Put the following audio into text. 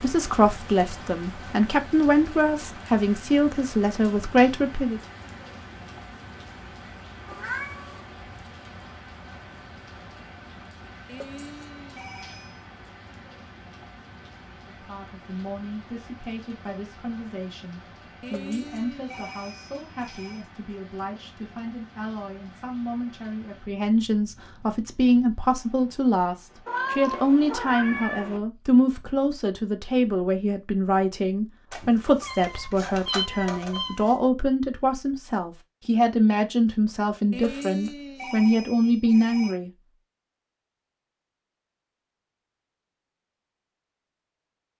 Mrs. Croft left them, and Captain Wentworth, having sealed his letter with great rapidity, part of the morning dissipated by this conversation, he re-entered the house so happy as to be obliged to find an alloy in some momentary apprehensions of its being impossible to last. She had only time, however, to move closer to the table where he had been writing, when footsteps were heard returning. The door opened. It was himself. He had imagined himself indifferent when he had only been angry.